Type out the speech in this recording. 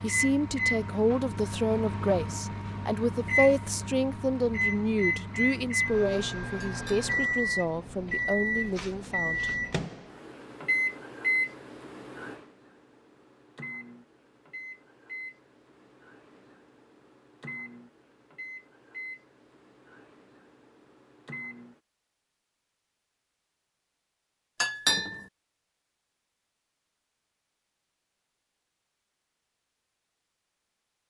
He seemed to take hold of the throne of grace, and with a faith strengthened and renewed, drew inspiration for his desperate resolve from the only living fountain.